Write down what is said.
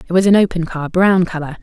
It was an open car, brown colour.